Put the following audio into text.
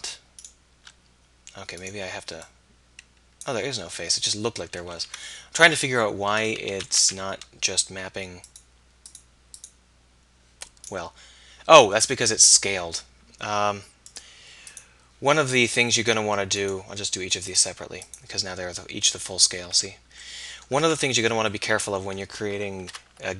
not. Okay, maybe I have to... Oh, there is no face. It just looked like there was. I'm trying to figure out why it's not just mapping... Well, oh, that's because it's scaled. One of the things you're going to want to do... I'll just do each of these separately, because now they're each the full scale, see? One of the things you're going to want to be careful of when you're creating